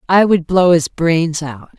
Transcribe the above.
I would blow his brains out.